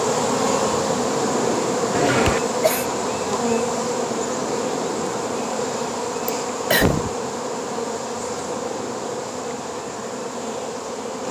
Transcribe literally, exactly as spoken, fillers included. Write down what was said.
(no speech)